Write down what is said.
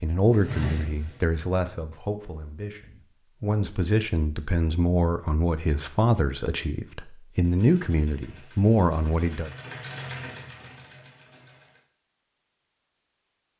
In an older community, there is less of hopeful ambition. One's position depends more on what his fathers achieved. In the new community, more on what he does.